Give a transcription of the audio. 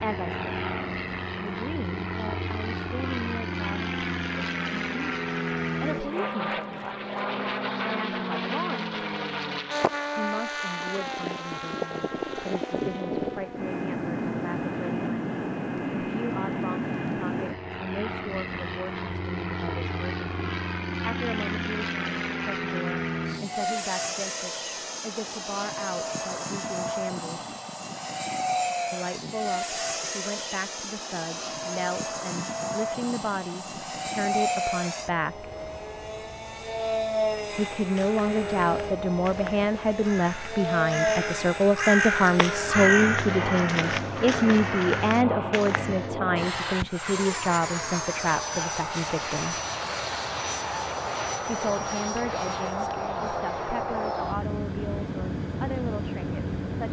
As I said, I dreamed that I was standing near God's and a policeman took me by. I asked him how long. He must and would find another way, but his decision was frightfully hampered by traffic regularity. A few odd francs in his pocket, and no store for the forecast demanded by this emergency. After a moment he returned, shut the door, and set his back against it, as if to bar out that weeping shambles. The light full up, he went back to the stud, knelt, and, lifting the body, turned it upon its back. We could no longer doubt that De Morbihan had been left behind at the Circle of Friends of Harmony solely to detain him, if need be, and afford Smith time to finish his hideous job and set the trap for the second victim. He sold Hamburg edging, stuffed peppers, automobiles, or other little trinkets, such